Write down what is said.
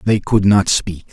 They could not speak.